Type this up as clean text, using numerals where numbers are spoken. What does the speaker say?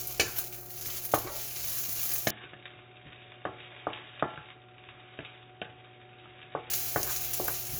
(no speech)